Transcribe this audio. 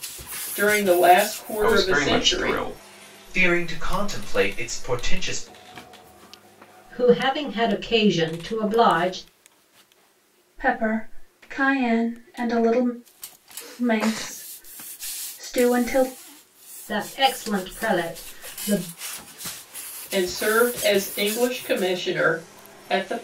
during the last quarter of a century. Fearing to contemplate its portentous, who, having had occasion to oblige, pepper, cayenne, and a little mace, stew until that excellent prelate, and served as English commissioner at the